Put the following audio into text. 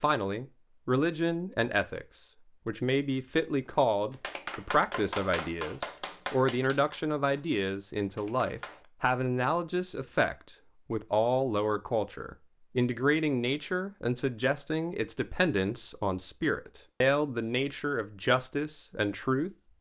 Finally, religion and ethics, which may be fitly called the practice of ideas or the introduction of ideas into life, have an analogous effect with all lower culture, in degrading nature and suggesting its dependence on spirit. Veiled the nature of justice and truth,